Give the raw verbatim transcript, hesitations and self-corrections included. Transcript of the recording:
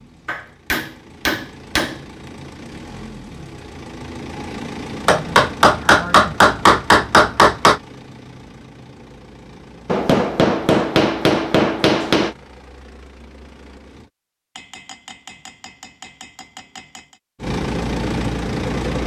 (no speech)